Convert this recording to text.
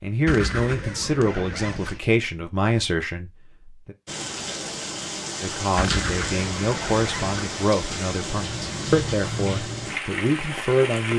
And here is no inconsiderable exemplification of my assertion that the cause of there being no corresponding growth in other parts. Therefore, that we conferred on you